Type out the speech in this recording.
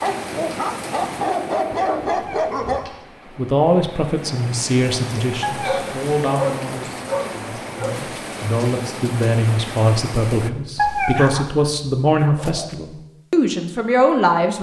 With all his prophets and seers and magicians, all down and all that stood there in his parks the purple hills, because it was the morning of festival. From your own lives